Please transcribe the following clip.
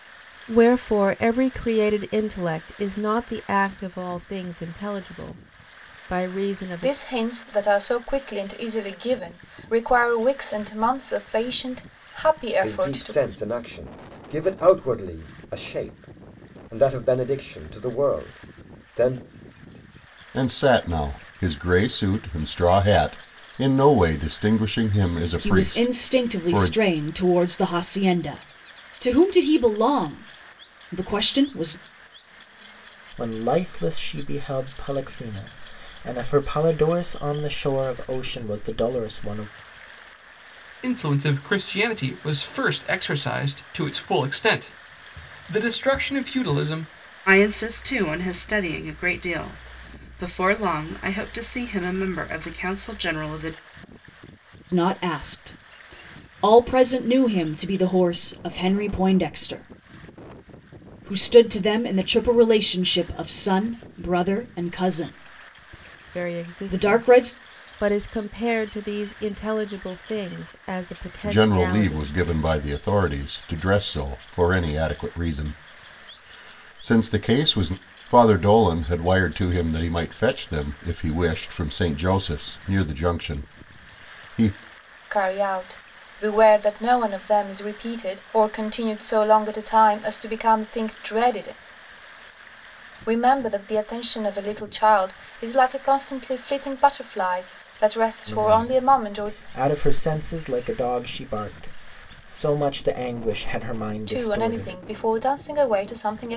Wherefore every created intellect is not the act of all things intelligible, by reason of these hints that are so quickly and easily given require weeks and months of patient, happy effort deep sense and action, given outwardly a shape, and that of benediction to the world. Then and sat now, his grey suit and straw hat in no way distinguishing him as a priest. He was instinctively strained towards the hacienda. To whom did he belong? The question was... When lifeless she beheld Polyxena, and if her Polydorus on the shore of ocean was the dolorous one. Influence of Christianity was first exercised to its full extent. The destruction of feudalism... I insist too on his studying a great deal. Before long, I hope to see him a member of the Council General of the... Not asked. All present knew him to be the horse of Henry Poindexter, who stood to them in the triple relationship of son, brother, and cousin. Very existence, the dark reds, but is compared to these intelligible things as a potential. General leave was given by the authorities to dress so for any adequate reason. Since the case was... Father Dolan had wired to him that he might fetch them, if he wished, from St. Joseph's, near the junction. He... Carry out. Beware that no one of them is repeated, or continued so long at a time as to become a thing dreaded. Remember that the attention of a little child is like a constantly flitting butterfly that rests for only a moment or... Out of her senses like a dog she barked. So much the anguish had her mind distorted. On anything before dancing away to something